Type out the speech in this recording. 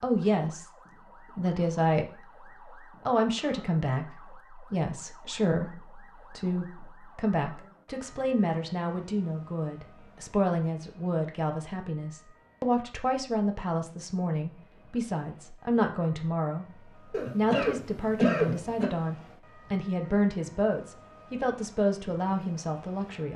Oh, yes. That is, Oh, I'm sure to come back. Yes, sure. To come back. To explain matters now would do no good, spoiling as it would Galva's happiness. I walked twice around the palace this morning. Besides, I'm not going tomorrow. Now that his departure had been decided on, and he had burned his boats, he felt disposed to allow himself the luxury